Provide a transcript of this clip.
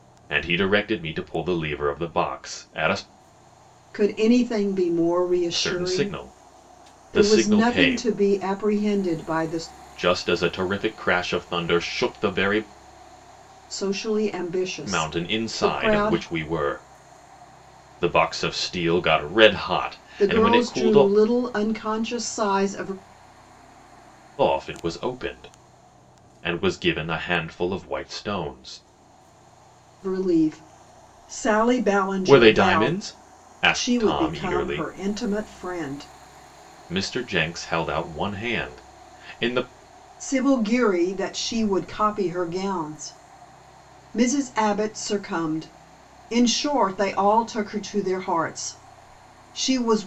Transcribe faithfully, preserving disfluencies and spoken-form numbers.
and he directed me to pull the lever of the box at a Could anything be more reassuring? certain signal. The there was signal nothing came, to be apprehended by the just as a terrific crash of thunder shook the very socially ambitious mountain inside of which we were. The box of steel got red hot, the and when it cooled off, little unconscious sighs of off, it was opened, and was given a handful of white stones. Relief. Sally Ballinger. Were they diamonds? Asked she Tom would become eagerly. Her intimate friend. Mister Jenks held out one hand. In the Sybil Geary that she would copy her gowns. Missus Abbott succumbed. In short, they all took her to their hearts. She was